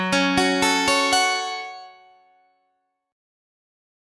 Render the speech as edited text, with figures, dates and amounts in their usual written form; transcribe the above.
(no speech)